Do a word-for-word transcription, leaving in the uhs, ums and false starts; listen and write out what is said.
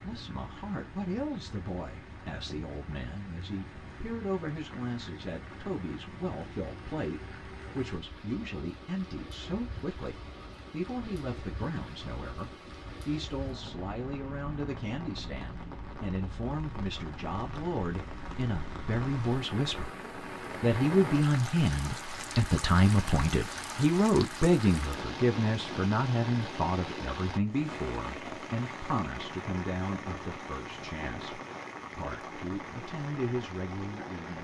"Bless my heart, what ails the boy?" asked the old man as he peered over his glasses at Toby's well-filled plate, which was usually emptied so quickly. Before he left the grounds, however, he stole slyly around to the candy stand and informed Mister Job Lord in a very hoarse whisper that he would be on hand at the time appointed. He wrote begging her forgiveness for not having thought of everything before and promised to come down at the first chance, part to attend to his regular evening